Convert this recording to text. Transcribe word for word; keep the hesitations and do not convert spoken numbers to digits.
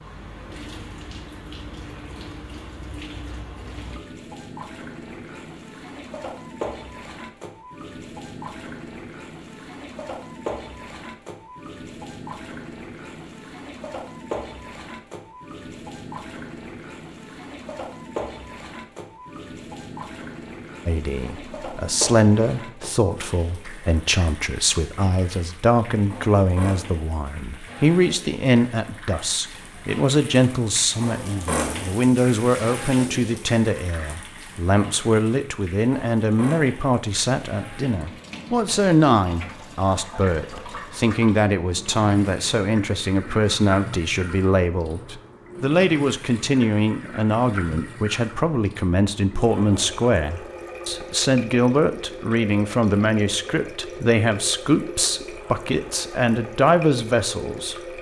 Lady, a slender, thoughtful enchantress with eyes as dark and glowing as the wine. He reached the inn at dusk. It was a gentle summer evening. The windows were open to the tender air. Lamps were lit within, and a merry party sat at dinner. "What's her name?" asked Bert, thinking that it was time that so interesting a personality should be labelled. The lady was continuing an argument which had probably commenced in Portman Square. Said Gilbert, reading from the manuscript, "They have scoops, buckets, and divers vessels.